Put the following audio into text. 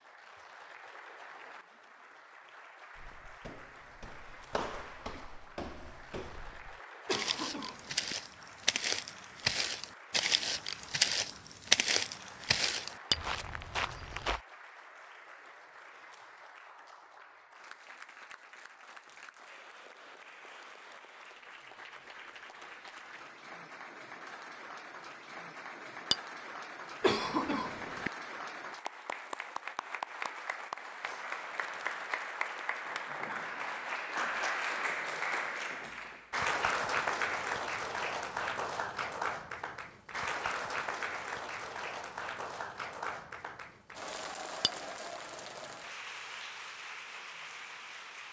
(no speech)